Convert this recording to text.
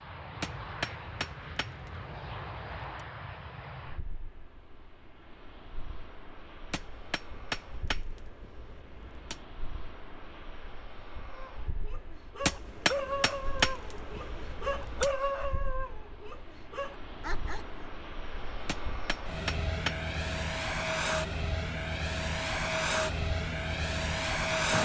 (no speech)